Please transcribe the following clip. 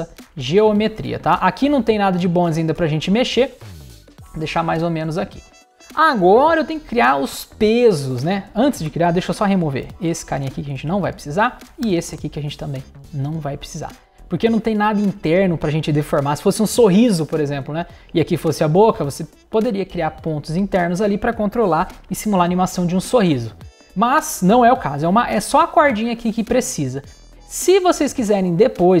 geometria, tá? Aqui não tem nada de bônus ainda pra gente mexer, vou deixar mais ou menos aqui. Agora eu tenho que criar os pesos, né? Antes de criar, deixa eu só remover esse carinha aqui que a gente não vai precisar e esse aqui que a gente também não vai precisar. Porque não tem nada interno pra gente deformar. Se fosse um sorriso, por exemplo, né? E aqui fosse a boca, você poderia criar pontos internos ali para controlar e simular a animação de um sorriso. Mas não é o caso, é só a cordinha aqui que precisa. Se vocês quiserem depois